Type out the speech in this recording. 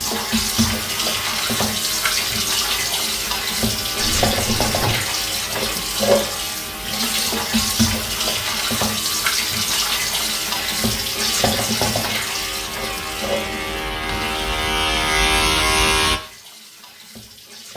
(no speech)